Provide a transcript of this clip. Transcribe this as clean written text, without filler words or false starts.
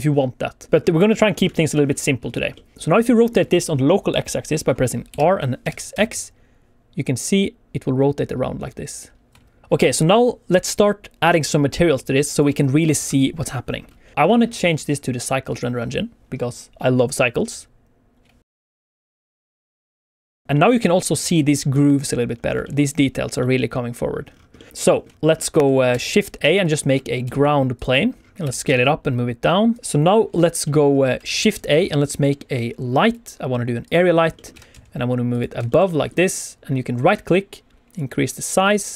if you want that. But we're going to try and keep things a little bit simple today. So now if you rotate this on the local x-axis by pressing R and XX, you can see it will rotate around like this. Okay, so now let's start adding some materials to this so we can really see what's happening. I want to change this to the cycles render engine because I love cycles. And now you can also see these grooves a little bit better. These details are really coming forward. So let's go Shift A and just make a ground plane. And let's scale it up and move it down. So now let's go Shift A and let's make a light. I want to do an area light and I want to move it above like this. And you can right click, increase the size.